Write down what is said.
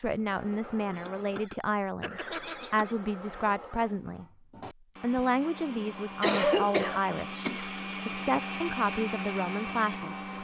written out in this manner related to Ireland, as would be described presently, and the language of these was almost always Irish, with sketches and copies of the Roman classes.